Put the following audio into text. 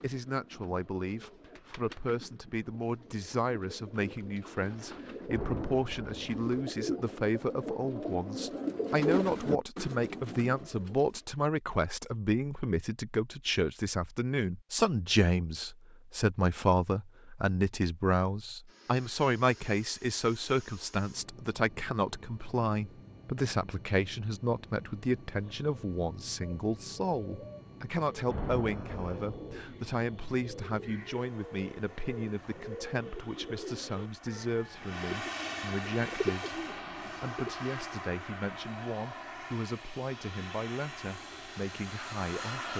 It is natural, I believe, for a person to be the more desirous of making new friends, in proportion as she loses the favour of old ones. I know not what to make of the answer brought to my request of being permitted to go to church this afternoon. "Son James," said my father, and knit his brows, "I am sorry my case is so circumstanced that I cannot comply. But this application has not met with the attention of one single soul. I cannot help owning, however, that I am pleased to have you join with me in opinion of the contempt which Mr. Solmes deserves from me, and rejected. And but yesterday he mentioned one who has applied to him by letter, making high offers.